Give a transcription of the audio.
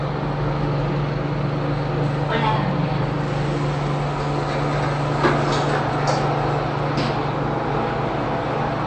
(no speech)